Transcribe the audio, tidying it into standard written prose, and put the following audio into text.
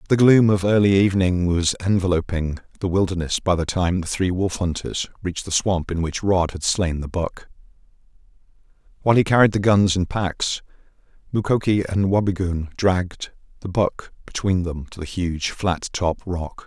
The gloom of early evening was enveloping the wilderness by the time the 3 wolf hunters reached the swamp in which Rod had slain the buck. While he carried the guns in packs, Mukoki and Wabigoon dragged the buck between them to the huge flat-top rock.